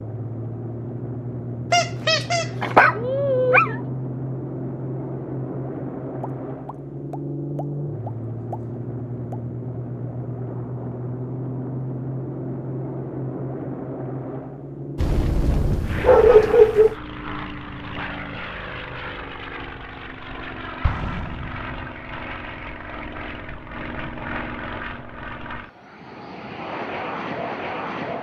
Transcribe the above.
(no speech)